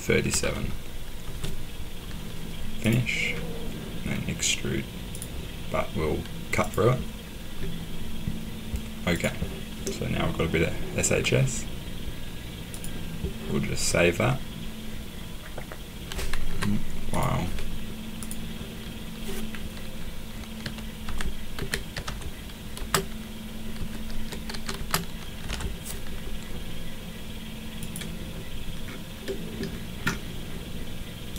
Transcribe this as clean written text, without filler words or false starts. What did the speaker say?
37. Finish, and then extrude, but we'll cut through it. Okay, so now we've got a bit of SHS. We'll just save that. Wow.